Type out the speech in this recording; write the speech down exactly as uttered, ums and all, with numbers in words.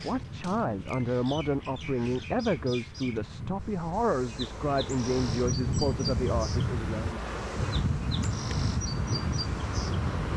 What child under a modern upbringing ever goes through the stuffy horrors described in James Joyce's Portrait of the Artist in Life?